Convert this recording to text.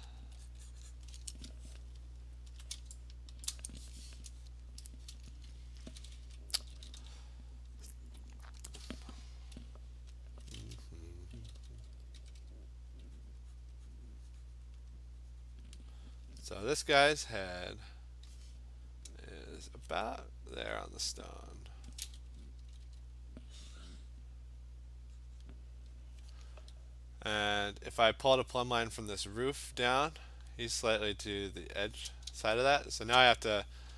So this guy's head is about there on the stone. And if I pulled a plumb line from this roof down, he's slightly to the edge side of that. So now I have to